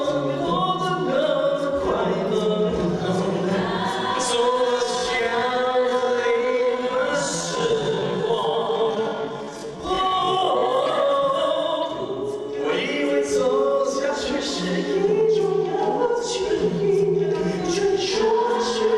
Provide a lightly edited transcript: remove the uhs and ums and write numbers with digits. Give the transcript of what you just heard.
(no speech)